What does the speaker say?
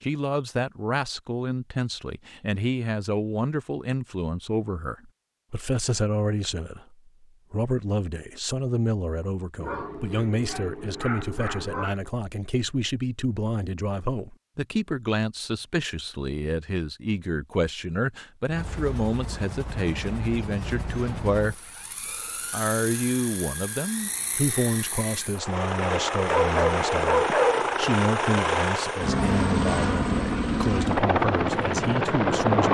She loves that rascal intensely, and he has a wonderful influence over her. But Festus had already said, Robert Loveday, son of the miller at Overcombe, but young Meester is coming to fetch us at 9 o'clock in case we should be too blind to drive home. The keeper glanced suspiciously at his eager questioner, but after a moment's hesitation he ventured to inquire, Are you one of them? 2 forms crossed this line at a startling moment hour. She marked them at once as Anne Loveday, closed upon hers as he too strangely